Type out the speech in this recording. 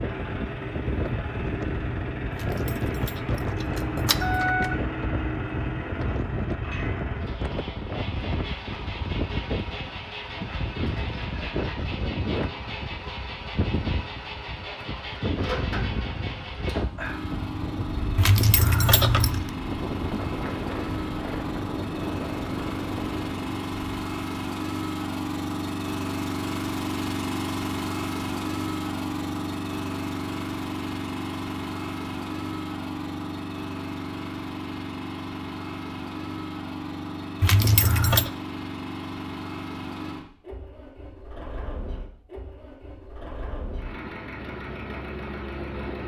(no speech)